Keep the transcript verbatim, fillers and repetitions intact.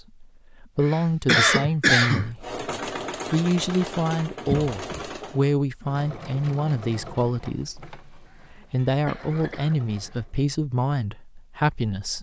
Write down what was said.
belong to the same family. We usually find awe where we find any one of these qualities, and they are all enemies of peace of mind, happiness,